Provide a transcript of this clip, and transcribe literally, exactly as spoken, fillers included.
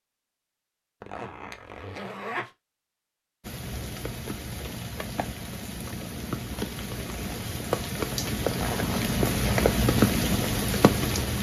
(no speech)